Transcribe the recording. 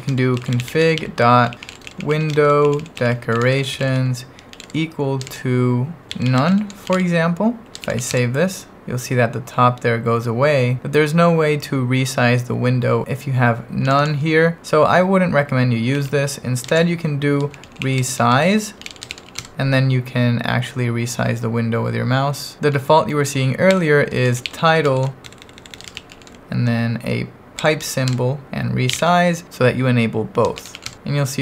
You can do config.window decorations equal to none, for example. If I save this, you'll see that the top there goes away, but there's no way to resize the window if you have none here. So I wouldn't recommend you use this. Instead, you can do resize, and then you can actually resize the window with your mouse. The default you were seeing earlier is title, and then a pipe symbol and resize, so that you enable both. And you'll see